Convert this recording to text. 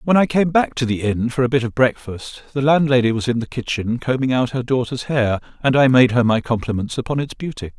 When I came back to the inn for a bit of breakfast, the landlady was in the kitchen combing out her daughter's hair, and I made her my compliments upon its beauty.